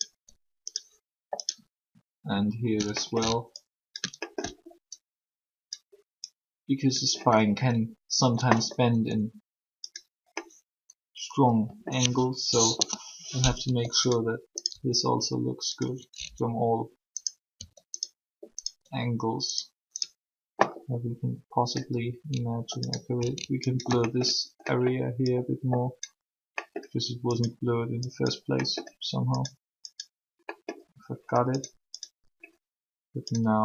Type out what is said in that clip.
and here as well, because the spine can sometimes bend in strong angles, so I have to make sure that this also looks good from all angles that we can possibly imagine. Okay, we can blur this area here a bit more, because it wasn't blurred in the first place somehow. I forgot it, but now